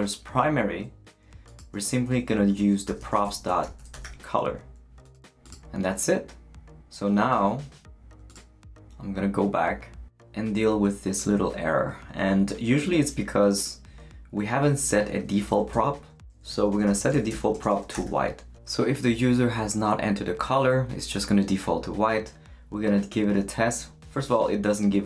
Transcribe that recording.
As primary, we're simply gonna use the props dot color. And that's it. So now I'm gonna go back and deal with this little error. And usually it's because we haven't set a default prop. So we're gonna set the default prop to white. So if the user has not entered a color, it's just gonna default to white. We're gonna give it a test. First of all, it doesn't give